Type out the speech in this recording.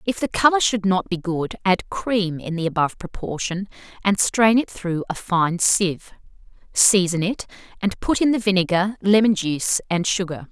If the colour should not be good, add cream in the above proportion and strain it through a fine sieve. Season it and put in the vinegar, lemon juice and sugar.